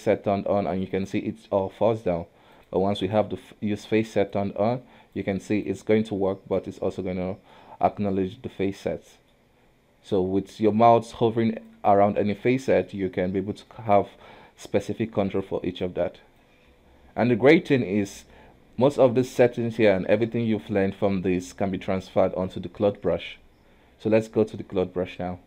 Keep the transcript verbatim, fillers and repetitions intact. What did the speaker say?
set turned on, and you can see it's all falls down. But once we have the use face set turned on, you can see it's going to work, but it's also going to acknowledge the face sets. So with your mouse hovering around any face set, you can be able to have specific control for each of that. And the great thing is, most of the settings here and everything you've learned from this can be transferred onto the cloth brush. So let's go to the cloth brush now.